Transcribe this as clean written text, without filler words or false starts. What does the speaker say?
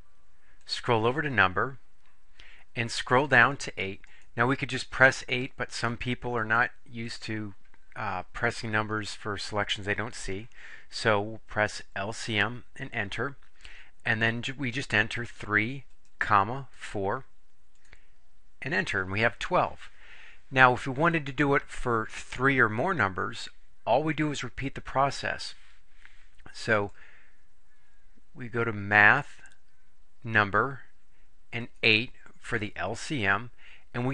scroll over to number, and scroll down to 8. Now we could just press 8, but some people are not used to pressing numbers for selections they don't see. So we'll press LCM and enter, and then we just enter 3, 4, and enter, and we have 12. Now if we wanted to do it for 3 or more numbers, all we do is repeat the process. So we go to math, number, and 8 for the LCM,